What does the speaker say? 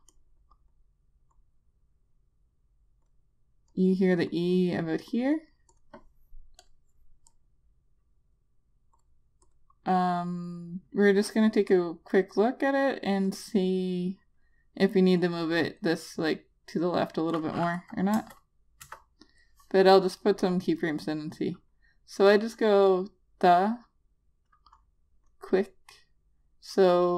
E here, the E about here. We're just going to take a quick look at it and see if we need to move it this like to the left a little bit more or not. But I'll just put some keyframes in and see. So I just go the quick. So